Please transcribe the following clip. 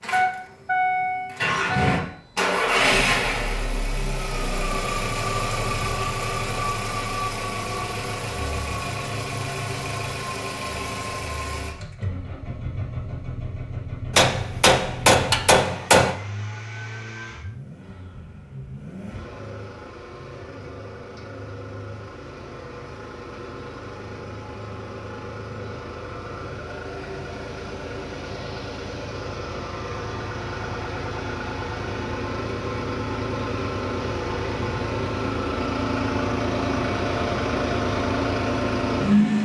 (no speech)